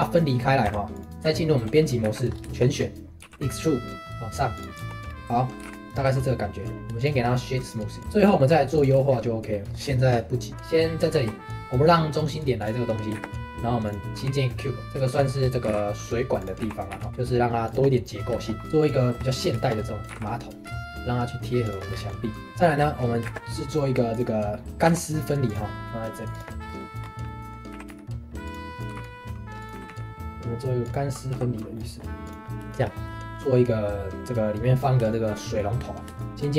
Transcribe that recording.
分离开来哈，再进入我们编辑模式，全选 Extrude 往上，好，大概是这个感觉。我们先给它 Shade Smoothing， 最后我们再来做优化就 OK 了。现在不急，先在这里，我们让中心点来这个东西，然后我们新建 Cube， 这个算是这个水管的地方啦，就是让它多一点结构性，做一个比较现代的这种马桶。 让它去贴合我们的墙壁。再来呢，我们是做一个这个干湿分离哈，放在这里。我们做一个干湿分离的浴室，这样做一个这个里面放个这个水龙头，新建。